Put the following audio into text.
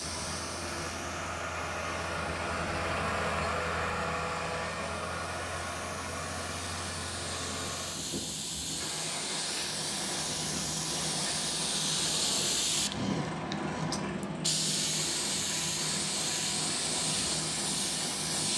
(no speech)